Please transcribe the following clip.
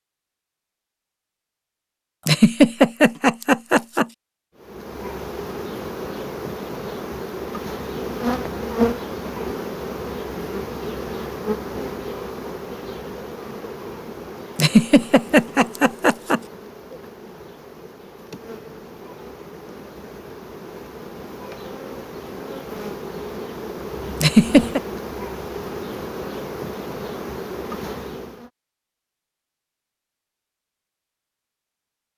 (no speech)